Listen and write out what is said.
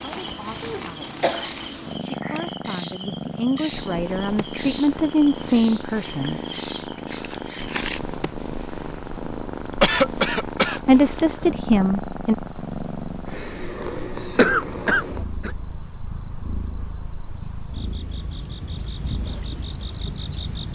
What is Aubrey Allen? She corresponded with the English writer on the treatment of insane persons and assisted him in